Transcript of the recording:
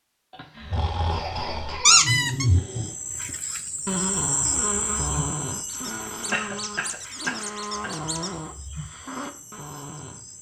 (no speech)